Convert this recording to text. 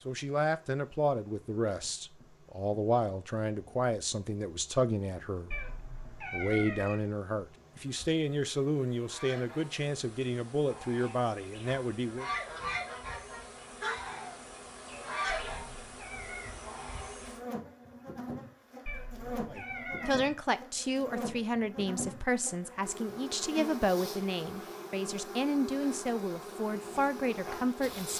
So she laughed and applauded with the rest, all the while trying to quiet something that was tugging at her, way down in her heart. If you stay in your saloon, you'll stand a good chance of getting a bullet through your body, and that would be worse. Children collect 200 or 300 names of persons, asking each to give a bow with the name. Raisers, and in doing so will afford far greater comfort and